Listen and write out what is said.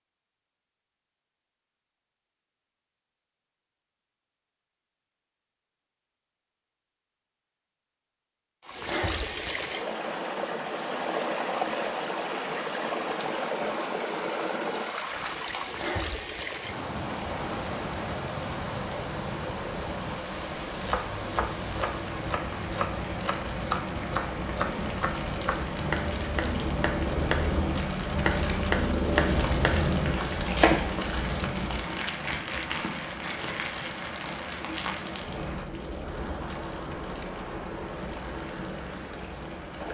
(no speech)